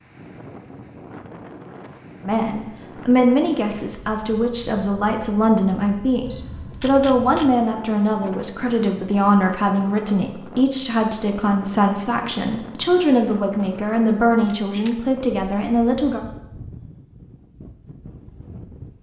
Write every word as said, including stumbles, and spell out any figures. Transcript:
Man, amid many guesses as to which of the lights of London it might be, but although one man after another was credited with the honour of having written it, each had to decline with satisfaction. The children of the wig maker and the Burney children played together in a little garden.